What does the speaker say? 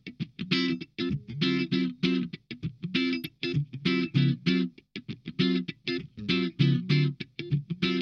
(no speech)